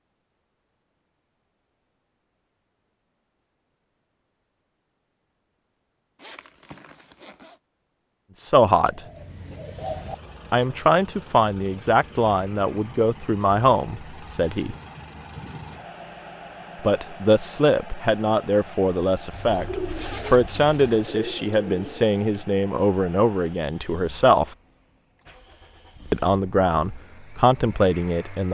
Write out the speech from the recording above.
It's so hot. "I am trying to find the exact line that would go through my home," said he. But the slip had not therefore the less effect, for it sounded as if she had been saying his name over and over again to herself. On the ground, contemplating it in